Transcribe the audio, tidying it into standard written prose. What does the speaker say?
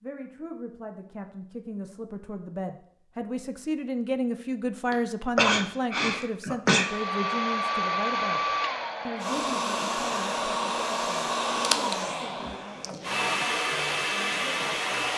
"Very true," replied the captain, kicking a slipper toward the bed. "Had we succeeded in getting a few good fires upon them in flank, we should have sent these brave Virginians to the right about."